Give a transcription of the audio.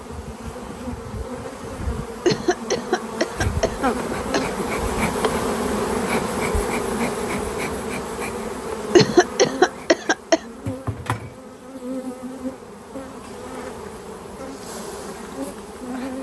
(no speech)